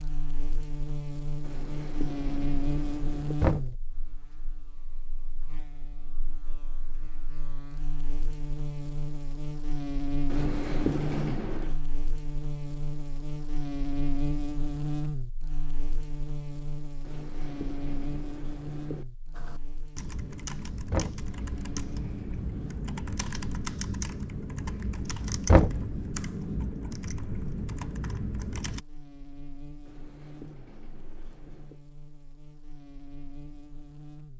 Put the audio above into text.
(no speech)